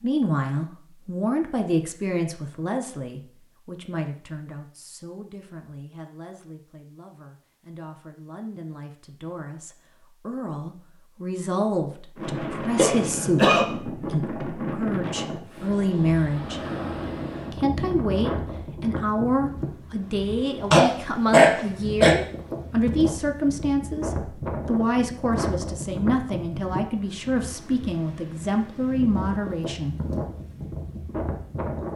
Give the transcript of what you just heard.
Meanwhile, warned by the experience with Leslie, which might have turned out so differently had Leslie played lover and offered London life to Doris, Earl resolved to press his suit and urge early marriage. "Can't I wait an hour, a day, a week, a month, a year? Under these circumstances, the wise course was to say nothing until I could be sure of speaking with exemplary moderation."